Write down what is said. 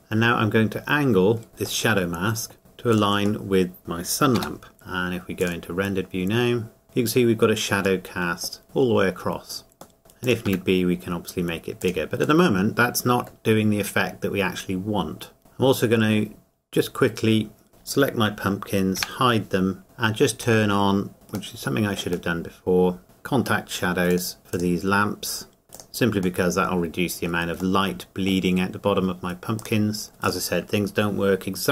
And now I'm going to angle this shadow mask to align with my sun lamp. And if we go into rendered view now, you can see we've got a shadow cast all the way across. And if need be, we can obviously make it bigger. But at the moment, that's not doing the effect that we actually want. I'm also going to just quickly select my pumpkins, hide them, and just turn on, which is something I should have done before, contact shadows for these lamps, simply because that will reduce the amount of light bleeding out the bottom of my pumpkins. As I said, things don't work exactly